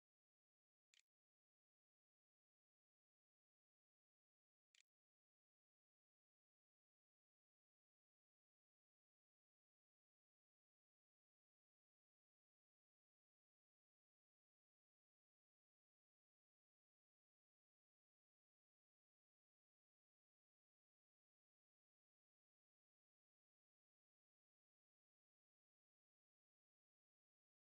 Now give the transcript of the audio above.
(no speech)